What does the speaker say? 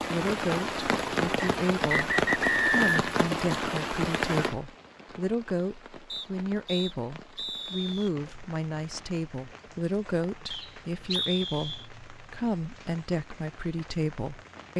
Little goat with the able, come and get my pretty table. Little goat, when you're able, remove my nice table. Little goat, if you're able, come and deck my pretty table.